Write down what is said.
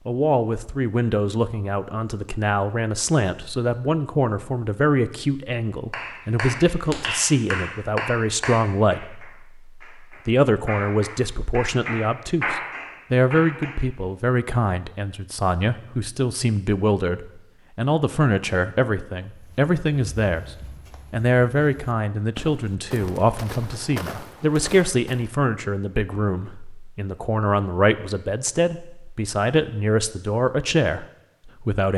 A wall with 3 windows looking out onto the canal ran aslant, so that one corner formed a very acute angle, and it was difficult to see in it without very strong light. The other corner was disproportionately obtuse. "They are very good people, very kind," answered Sonia, who still seemed bewildered. "And all the furniture, everything is theirs. And they are very kind, and the children, too, often come to see me." There was scarcely any furniture in the big room. In the corner on the right was a bedstead. Beside it, nearest the door, a chair. Without